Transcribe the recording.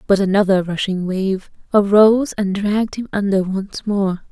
But another rushing wave arose and dragged him under once more.